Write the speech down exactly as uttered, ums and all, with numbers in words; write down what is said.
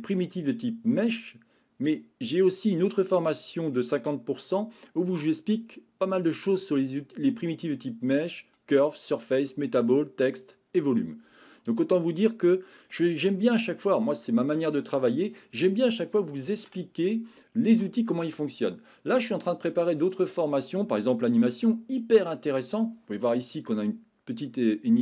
primitive de type mesh, mais j'ai aussi une autre formation de cinquante pour cent où je vous explique pas mal de choses sur les, les primitives de type mesh, curve, surface, metaball, text et volume. Donc autant vous dire que j'aime bien à chaque fois, moi c'est ma manière de travailler, j'aime bien à chaque fois vous expliquer les outils, comment ils fonctionnent. Là je suis en train de préparer d'autres formations, par exemple l'animation, hyper intéressant. Vous pouvez voir ici qu'on a une petite une